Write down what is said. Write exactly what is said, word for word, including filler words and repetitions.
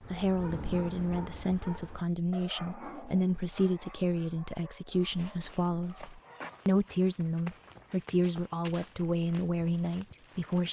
A herald appeared and read the sentence of condemnation, and then proceeded to carry it into execution, as follows: No tears in them. Her tears were all wept away in the weary night, before